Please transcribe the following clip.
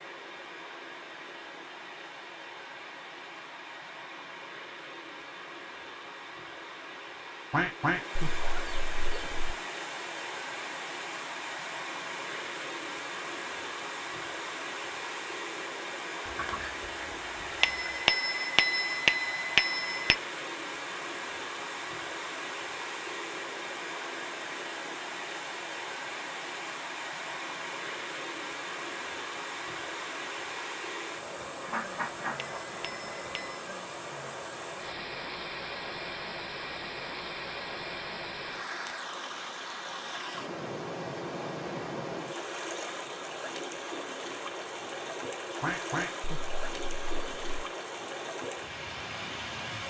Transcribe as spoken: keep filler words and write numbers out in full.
Quack, quack. Quack, quack.